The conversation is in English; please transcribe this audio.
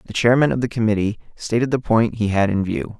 The chairman of the committee stated the point he had in view.